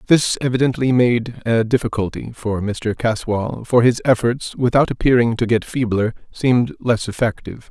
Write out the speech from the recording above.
This evidently made a difficulty for Mr. Caswall, for his efforts, without appearing to get feebler, seemed less effective.